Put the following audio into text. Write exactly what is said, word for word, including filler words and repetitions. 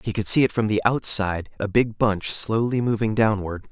He could see it from the outside, a big bunch slowly moving downward.